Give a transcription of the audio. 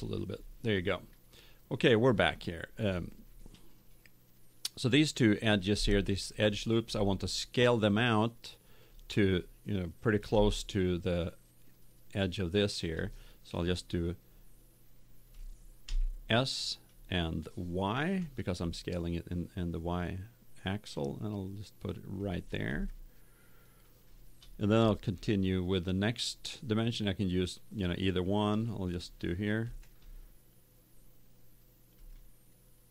a little bit. There you go. Okay, we're back here. So these two edges here, these edge loops, I want to scale them out to, you know, pretty close to the edge of this here. So I'll just do S and Y because I'm scaling it in the Y axle, and I'll just put it right there. And then I'll continue with the next dimension. I can use, you know, either one. I'll just do here.